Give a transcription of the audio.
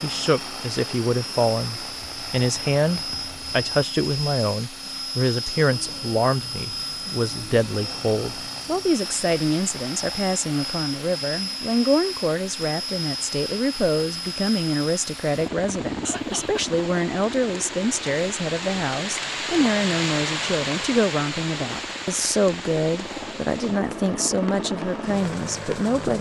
He shook as if he would have fallen. In his hand, I touched it with my own, for his appearance alarmed me, was deadly cold. While these exciting incidents are passing upon the river, Llangorren Court is wrapped in that stately repose, becoming an aristocratic residence, especially where an elderly spinster is head of the house, and there are no noisy children to go romping about. It's so good, but I did not think so much of her kindness, but nobody